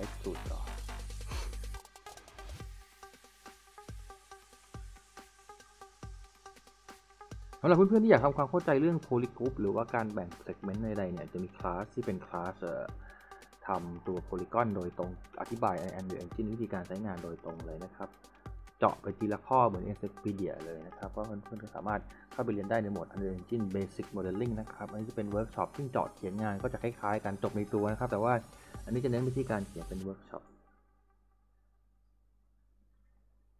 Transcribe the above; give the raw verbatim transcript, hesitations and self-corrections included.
tutto.สำหรับเพื่อนๆที่อยากทำความเข้าใจเรื่อง Polygroup หรือว่าการแบ่ง segment ใดๆเนี่ยจะมีคลาสที่เป็นคลาสทำตัว Polygon โดยตรงอธิบาย Unreal Engine วิธีการใช้งานโดยตรงเลยนะครับเจาะไปทีละข้อเหมือน Encyclopedia เลยนะครับเพราะเพื่อนๆสามารถเข้าไปเรียนได้ในโหมด Unreal Engine Basic Modeling นะครับอันนี้จะเป็นเวิร์กช็อปที่เจาะเขียนงานก็จะคล้ายๆกันจบในตัวนะครับแต่ว่าอันนี้จะเน้นวิธีการเขียนเป็นเวิร์กช็อป